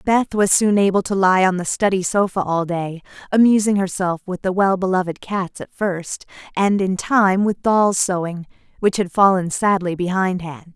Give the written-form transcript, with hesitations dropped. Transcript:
Beth was soon able to lie on the study sofa all day, amusing herself with the well-beloved cats at first, and in time with dolls' sewing, which had fallen sadly behindhand.